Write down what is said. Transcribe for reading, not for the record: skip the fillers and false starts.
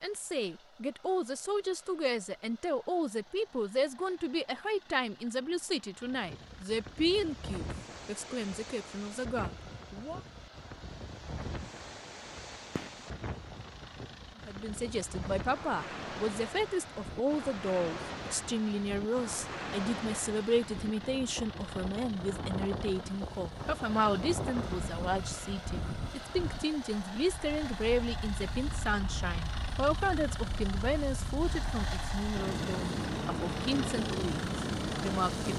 and say, get all the soldiers together and tell all the people there's going to be a high time in the Blue City tonight. The Pinkies! Exclaimed the captain of the guard. What? Had been suggested by Papa, was the fattest of all the dolls. Extremely nervous, I did my celebrated imitation of a man with an irritating cough. Half a mile distant was a large city, its pink tintings blistering bravely in the pink sunshine, while hundreds of pink banners floated from its numerous domes, half of kings and queens. Remarked